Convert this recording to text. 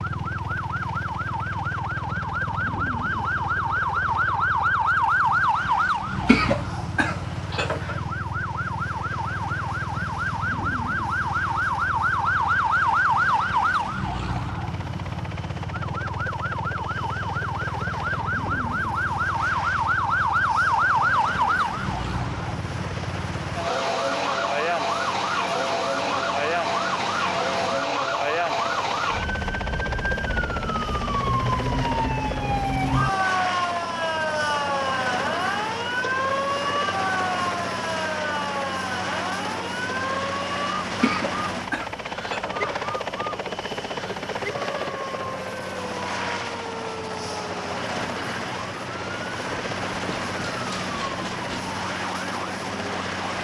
(no speech)